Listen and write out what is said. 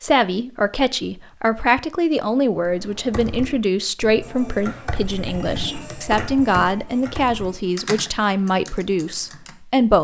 Savvy, or catchy, are practically the only words which have been introduced straight from Pidgin English, excepting God and the casualties which time might produce, and both